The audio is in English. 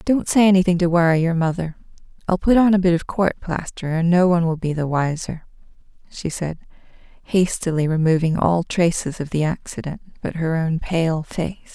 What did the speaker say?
Don't say anything to worry your mother. I'll put on a bit of court plaster and no one will be the wiser," she said, hastily removing all traces of the accident but her own pale face.